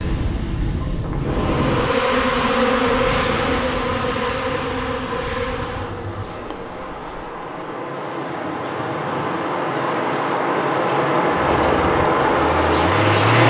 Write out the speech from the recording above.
(no speech)